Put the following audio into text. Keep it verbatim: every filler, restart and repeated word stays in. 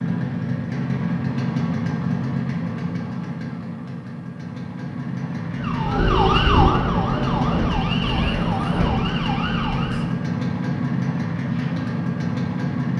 (no speech)